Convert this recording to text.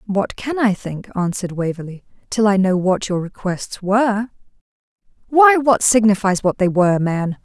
"What can I think," answered Waverley, "till I know what your requests were?" "Why, what signifies what they were, man?